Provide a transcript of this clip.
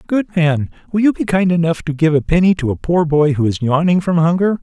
Good man, will you be kind enough to give a penny to a poor boy who is yawning from hunger?